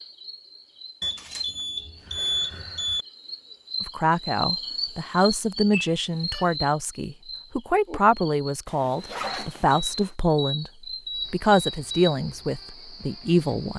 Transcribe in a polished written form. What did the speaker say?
of Krakow, the house of the magician Twardowski, who quite properly was called the Faust of Poland, because of his dealings with the evil one.